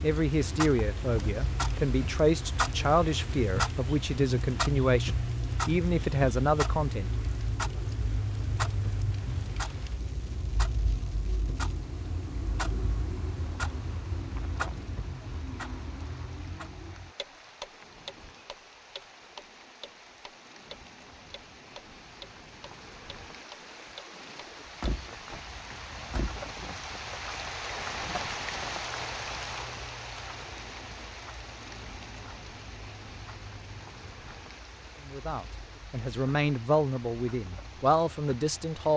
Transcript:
Every hysteriophobia can be traced to childish fear of which it is a continuation, even if it has another content. Without, and has remained vulnerable within, while from the distant hall